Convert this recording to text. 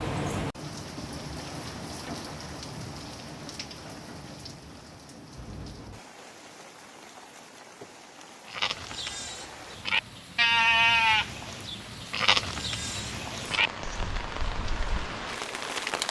(no speech)